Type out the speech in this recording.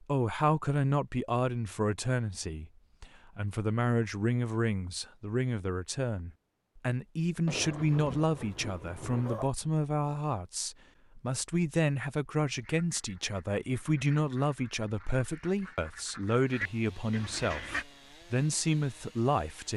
Oh, how could I not be ardent for eternity, and for the marriage ring of rings, the ring of the return? And even should we not love each other from the bottom of our hearts, must we then have a grudge against each other if we do not love each other perfectly? Earths loaded he upon himself, then seemeth life to